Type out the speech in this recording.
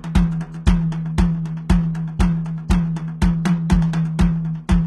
(no speech)